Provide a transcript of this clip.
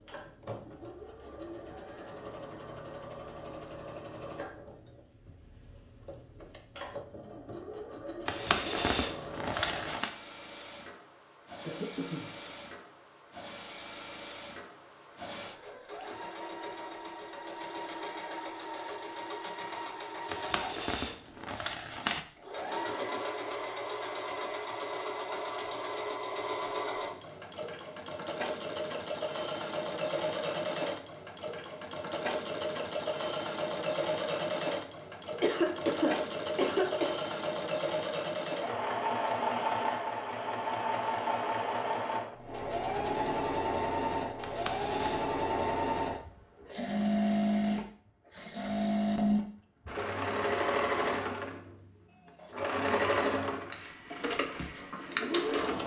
(no speech)